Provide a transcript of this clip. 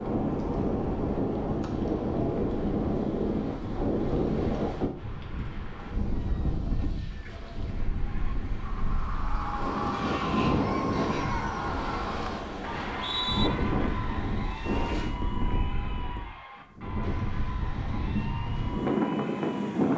(no speech)